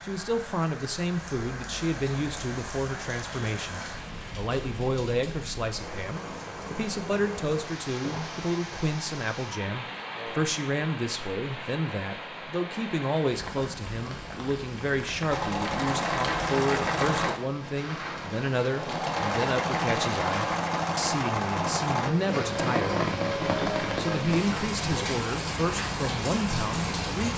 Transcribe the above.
She was still fond of the same food that she had been used to before her transformation: a lightly boiled egg or slice of ham, a piece of buttered toast or two, with a little quince and apple jam. First she ran this way, then that, though keeping always close to him, looking very sharply, with ears cocked forward, first at one thing, then another, and then up to catch his eye, exceedingly, and seemed never to tire of him; so that he increased his order first from 1 pound to 3